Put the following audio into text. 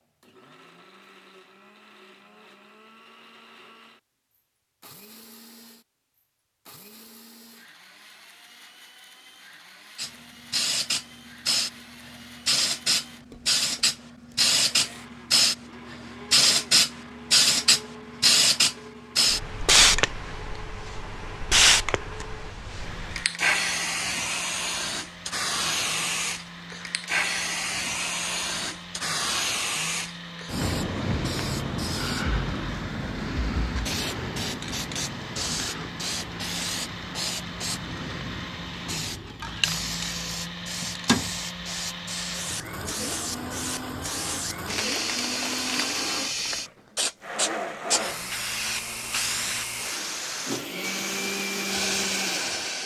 (no speech)